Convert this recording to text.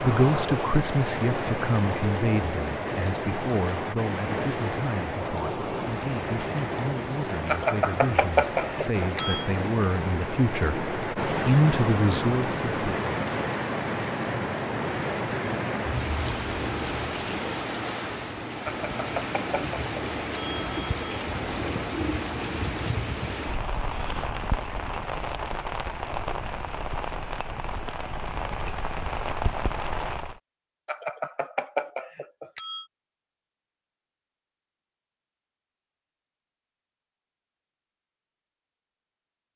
The ghost of Christmas yet to come conveyed him, as before, though at a different time, he thought. Indeed, there seemed no order in his later visions, save that they were in the future. Into the resorts of business.